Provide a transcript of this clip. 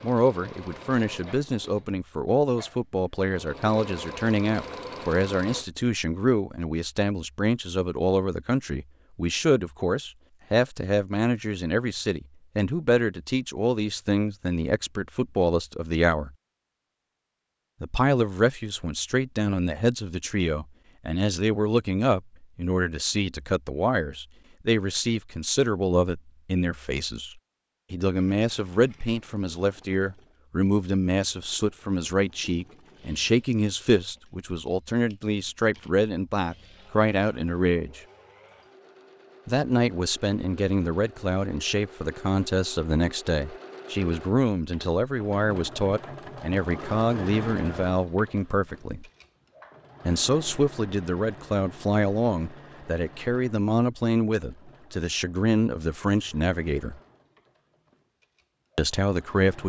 Moreover, it would furnish a business opening for all those football players our colleges are turning out, for as our institution grew and we established branches of it all over the country, we should, of course, have to have managers in every city, and who better to teach all these things than the expert footballist of the hour? The pile of refuse went straight down on the heads of the trio, and as they were looking up, in order to see to cut the wires, they received considerable of it in their faces. He dug a mass of red paint from his left ear, removed a mass of soot from his right cheek, and shaking his fist, which was alternately striped red and black, cried out in a rage. That night was spent in getting the Red Cloud in shape for the contests of the next day. She was groomed until every wire was taut and every cog, lever, and valve working perfectly. And so swiftly did the Red Cloud fly along that it carried the monoplane with it, to the chagrin of the French navigator. Just how the craft would